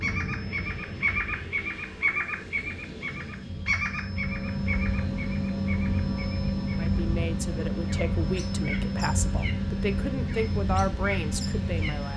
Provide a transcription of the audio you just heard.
Might be made so that it would take a week to make it passable. But they couldn't think with our brains, could they, my lad?